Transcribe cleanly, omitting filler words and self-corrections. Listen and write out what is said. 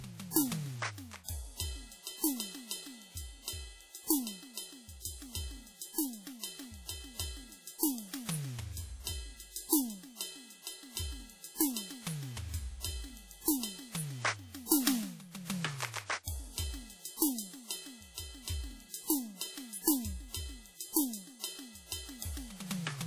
(no speech)